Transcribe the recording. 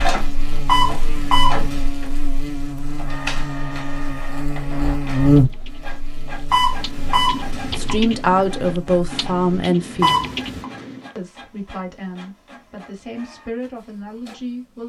Streamed out over both farm and field. Replied Anne, but the same spirit of analogy will